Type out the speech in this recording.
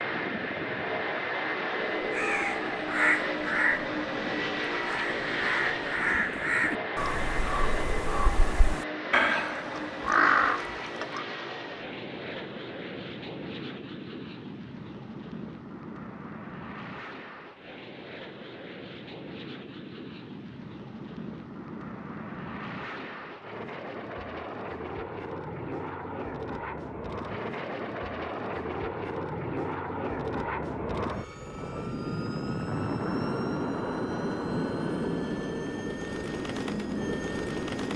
(no speech)